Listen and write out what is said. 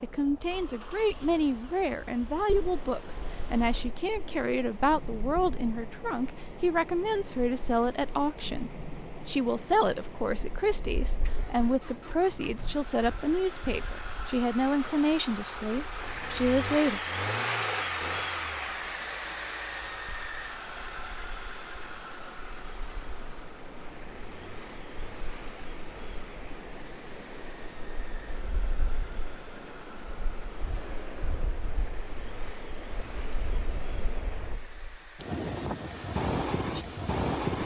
It contains a great many rare and valuable books, and as she can't carry it about the world in her trunk, he recommends her to sell it at auction. She will sell it, of course, at Christie's, and with the proceeds she'll set up a newspaper. She had no inclination to sleep. She was waiting.